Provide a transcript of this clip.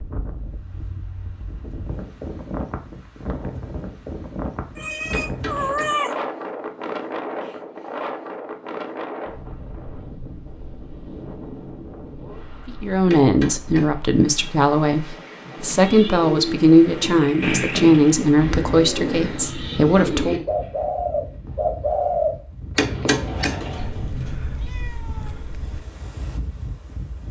"At your own ends," interrupted Mr. Galloway. The second bell was beginning to chime as the Channings entered the cloister gates. They would have told